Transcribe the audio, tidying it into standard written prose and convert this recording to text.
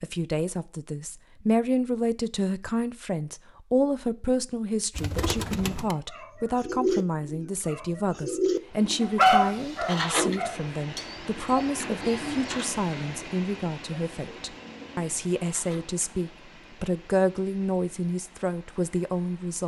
A few days after this, Marion related to her kind friends all of her personal history that she could impart without compromising the safety of others, and she required and received from them the promise of their future silence in regard to her fate. As he essayed to speak, but a gurgling noise in his throat was the only result.